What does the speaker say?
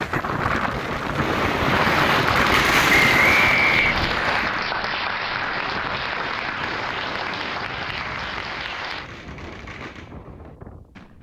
(no speech)